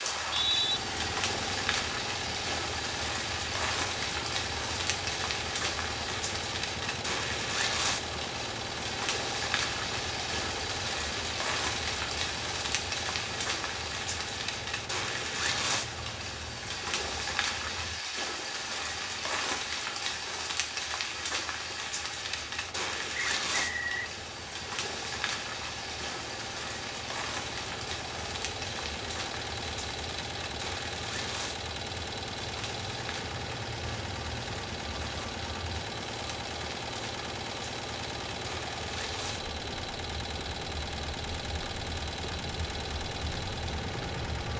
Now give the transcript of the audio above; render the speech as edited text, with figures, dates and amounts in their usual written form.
(no speech)